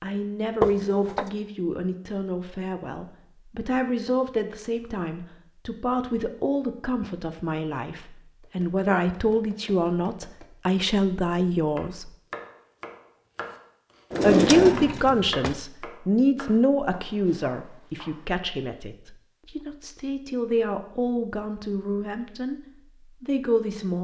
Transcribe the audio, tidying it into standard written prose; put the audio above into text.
I never resolved to give you an eternal farewell, but I resolved at the same time to part with all the comfort of my life, and whether I told it you or not, I shall die yours. A guilty conscience needs no accuser if you catch him at it. Do you not stay till they are all gone to Roehampton? They go this morning.